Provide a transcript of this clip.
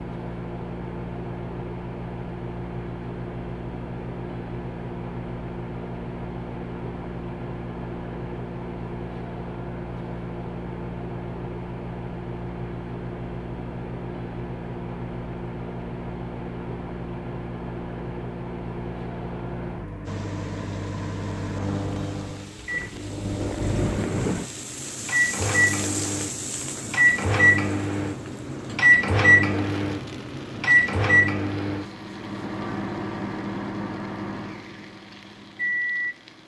(no speech)